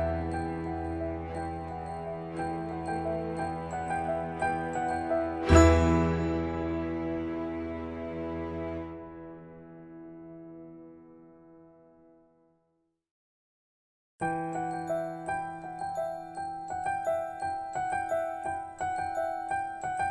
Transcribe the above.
(no speech)